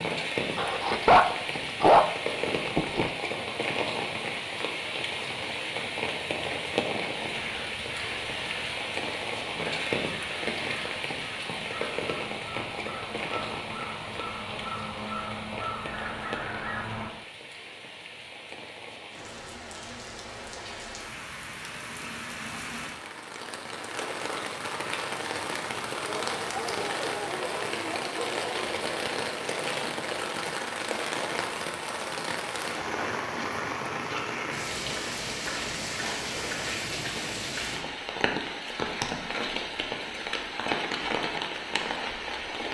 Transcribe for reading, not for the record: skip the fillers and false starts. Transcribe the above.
(no speech)